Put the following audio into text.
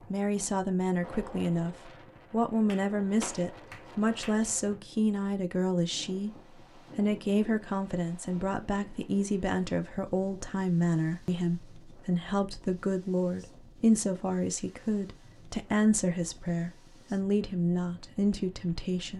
Mary saw the manner quickly enough. What woman ever missed it, much less so keen-eyed a girl as she? And it gave her confidence and brought back the easy banter of her old-time manner to him, and helped the good Lord, insofar as he could, to answer his prayer and lead him not into temptation.